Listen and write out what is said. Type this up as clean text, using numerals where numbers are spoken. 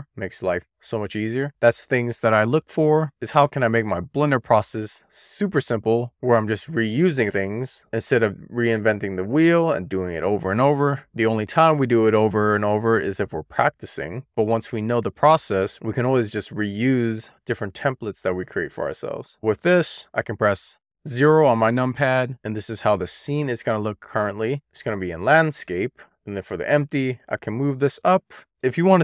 makes life so much easier. That's things that I look for, is how can I make my Blender process super simple, where I'm just reusing things instead of reinventing the wheel and doing it over and over. The only time we do it over and over is if we're practicing, but once we know the process, we can always just reuse different templates that we create for ourselves. With this, I can press 0 on my numpad, and this is how the scene is going to look currently. It's going to be in landscape, and then for the empty, I can move this up. If you want to